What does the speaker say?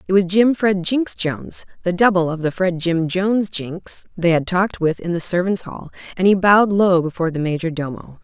It was Jim Fred Jinx Jones, the double of the Fred Jim Jones Jinx they had talked with in the servants' hall, and he bowed low before the major domo.